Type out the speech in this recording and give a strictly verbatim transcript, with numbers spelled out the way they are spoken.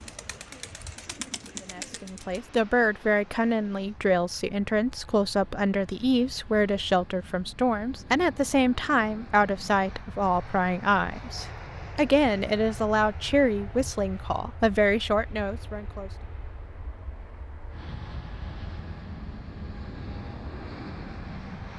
The nesting place. The bird very cunningly drills the entrance close up under the eaves where it is sheltered from storms, and at the same time out of sight of all prying eyes. Again, it is a loud, cheery whistling call, but very short notes run close to